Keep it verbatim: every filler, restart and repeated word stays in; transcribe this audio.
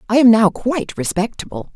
I am now quite respectable.